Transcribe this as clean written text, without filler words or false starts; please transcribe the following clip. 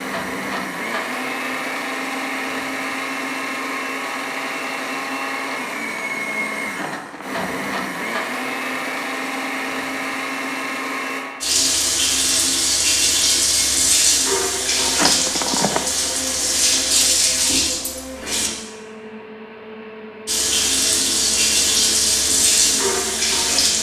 (no speech)